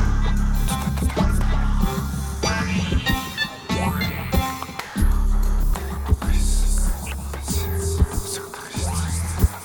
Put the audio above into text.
(no speech)